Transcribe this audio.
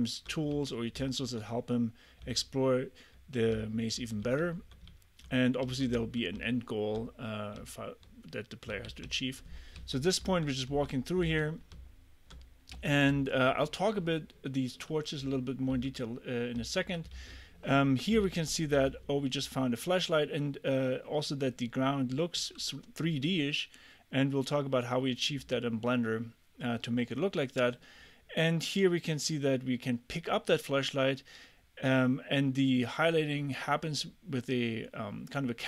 tools or utensils that help him explore the maze even better. And obviously there will be an end goal that the player has to achieve. So at this point we're just walking through here, and I'll talk about these torches a little bit more in detail in a second. Here we can see that, we just found a flashlight, and also that the ground looks 3D-ish, and we'll talk about how we achieved that in Blender to make it look like that. And here we can see that we can pick up that flashlight, and the highlighting happens with a kind of a